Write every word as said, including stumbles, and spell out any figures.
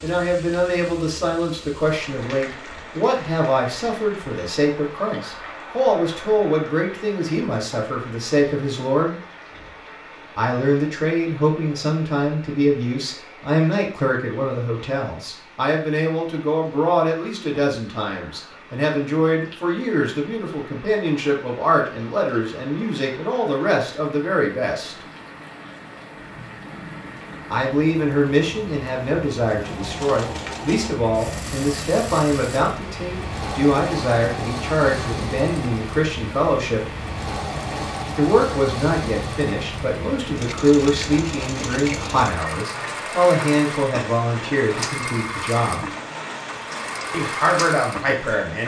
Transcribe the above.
and I have been unable to silence the question of late, what have I suffered for the sake of Christ? Paul was told what great things he must suffer for the sake of his Lord. I learned the trade, hoping sometime to be of use. I am night clerk at one of the hotels. I have been able to go abroad at least a dozen times, and have enjoyed for years the beautiful companionship of art and letters and music and all the rest of the very best. I believe in her mission and have no desire to destroy. Least of all, in the step I am about to take, do I desire to be charged with abandoning the Christian fellowship. The work was not yet finished, but most of the crew were sleeping during hot hours, while a handful had volunteered to complete the job. He harbored a viper and